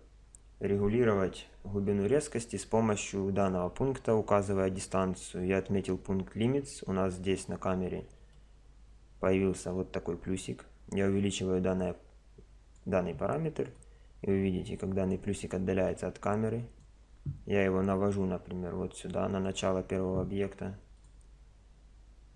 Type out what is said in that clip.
регулировать глубину резкости с помощью данного пункта, указывая дистанцию. Я отметил пункт Limits. У нас здесь на камере появился вот такой плюсик. Я увеличиваю данный параметр. И вы видите, как данный плюсик отдаляется от камеры. Я его навожу, например, вот сюда, на начало первого объекта.